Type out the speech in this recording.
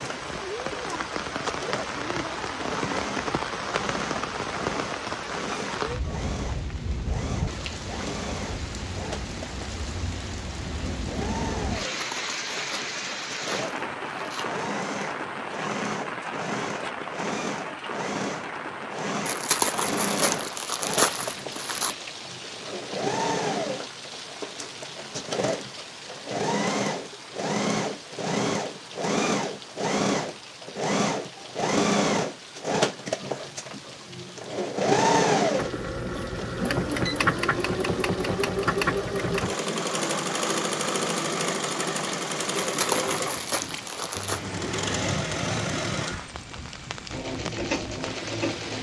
(no speech)